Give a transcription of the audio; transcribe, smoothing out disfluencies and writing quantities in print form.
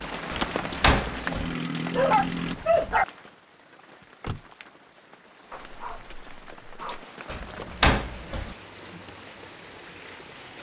(no speech)